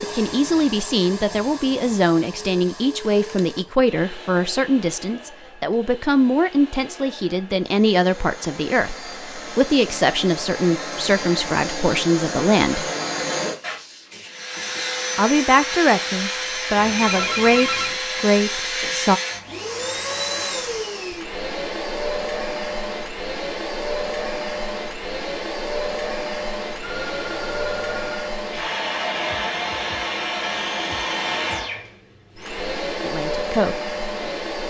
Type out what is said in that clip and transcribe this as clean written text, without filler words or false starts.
It can easily be seen that there will be a zone extending each way from the equator for a certain distance that will become more intensely heated than any other parts of the Earth, with the exception of certain circumscribed portions of the land. I'll be back directly, but I have a great song. Atlantic Coast.